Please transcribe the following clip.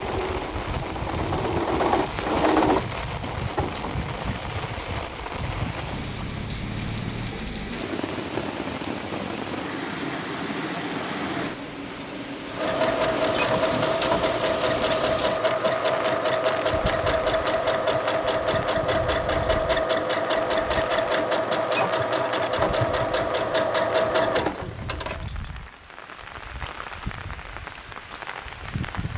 (no speech)